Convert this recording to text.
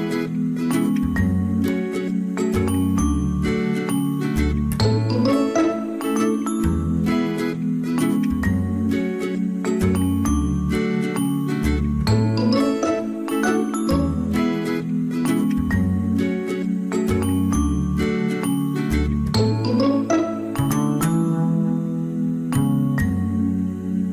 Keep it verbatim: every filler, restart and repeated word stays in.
(no speech)